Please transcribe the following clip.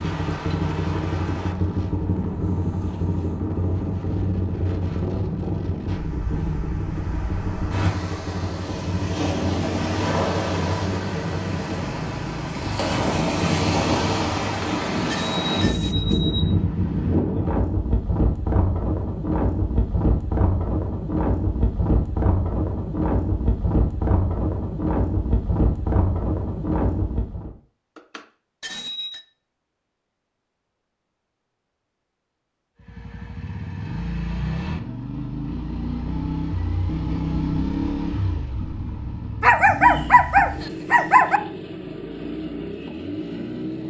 (no speech)